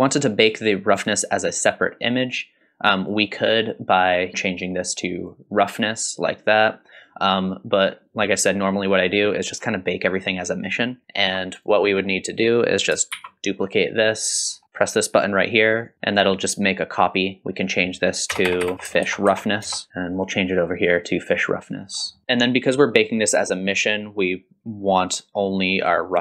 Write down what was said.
wanted to bake the roughness as a separate image, we could by changing this to roughness like that. But like I said, normally what I do is just kind of bake everything as a mission. And what we would need to do is just duplicate this, press this button right here, and that'll just make a copy. We can change this to fish roughness, and we'll change it over here to fish roughness. And then because we're baking this as a mission, we want only our roughness